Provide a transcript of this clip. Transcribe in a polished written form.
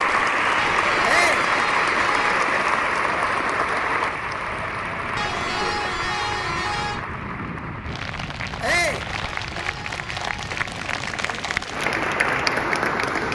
(no speech)